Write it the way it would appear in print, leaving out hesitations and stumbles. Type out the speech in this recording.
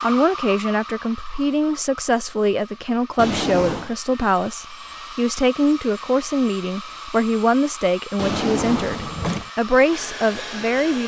On one occasion, after competing successfully at the Kennel Club show at Crystal Palace, he was taken to a coursing meeting where he won the stake in which he was entered. A brace of very beautiful